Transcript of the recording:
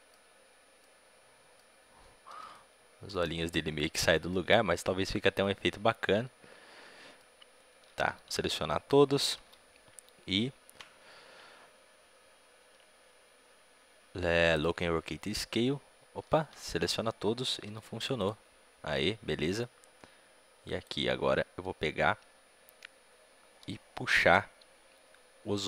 Os olhinhos dele meio que saem do lugar, mas talvez fique até um efeito bacana. Tá, selecionar todos e Look and Rotate Scale. Opa, seleciona todos e não funcionou. Aí, beleza. E aqui agora eu vou pegar e puxar os